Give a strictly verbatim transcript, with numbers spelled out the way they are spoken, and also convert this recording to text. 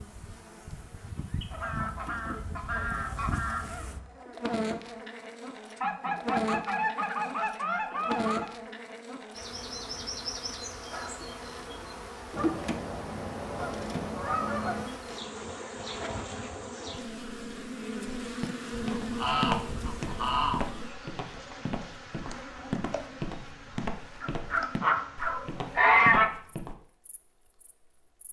(no speech)